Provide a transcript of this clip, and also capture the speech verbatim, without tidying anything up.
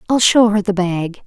I'll show her the bag.